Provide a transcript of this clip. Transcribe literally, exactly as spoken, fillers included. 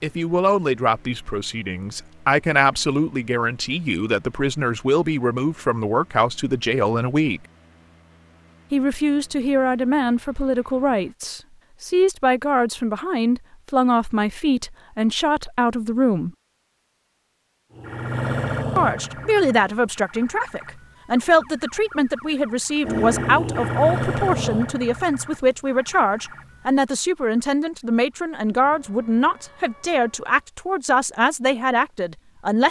If you will only drop these proceedings, I can absolutely guarantee you that the prisoners will be removed from the workhouse to the jail in a week." He refused to hear our demand for political rights. Seized by guards from behind, flung off my feet, and shot out of the room. Charged, merely that of obstructing traffic, and felt that the treatment that we had received was out of all proportion to the offense with which we were charged, and that the superintendent, the matron, and guards would not have dared to act towards us as they had acted, unless